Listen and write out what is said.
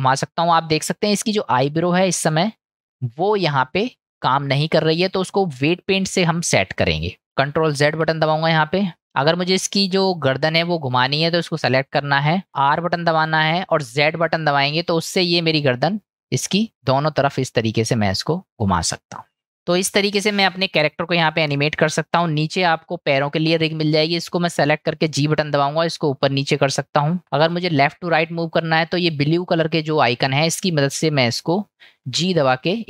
घुमा सकता हूँ। आप देख सकते हैं इसकी जो आईब्रो है इस समय वो यहाँ पे काम नहीं कर रही है, तो उसको वेट पेंट से हम सेट करेंगे। Ctrl+Z बटन दबाऊंगा यहाँ पे। अगर मुझे इसकी जो गर्दन है वो घुमानी है तो इसको सेलेक्ट करना है, R बटन दबाना है और Z बटन दबाएंगे तो उससे ये मेरी गर्दन इसकी दोनों तरफ इस तरीके से मैं इसको घुमा सकता हूँ। तो इस तरीके से मैं अपने कैरेक्टर को यहाँ पे एनिमेट कर सकता हूँ। नीचे आपको पैरों के लिए रिग मिल जाएगी, इसको मैं सेलेक्ट करके G बटन दबाऊंगा, इसको ऊपर नीचे कर सकता हूँ। अगर मुझे लेफ्ट टू राइट मूव करना है तो ये ब्लू कलर के जो आइकन है इसकी मदद से मैं इसको G दबा के